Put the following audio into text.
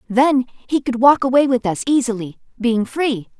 Then he could walk away with us easily, being free.